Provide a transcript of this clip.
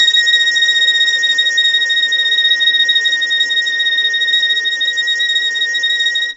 (no speech)